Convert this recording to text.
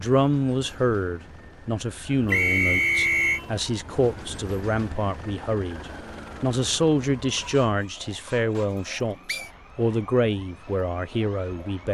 Drum was heard, not a funeral note, as his corpse to the rampart we hurried. Not a soldier discharged his farewell shot, o'er the grave where our hero we buried.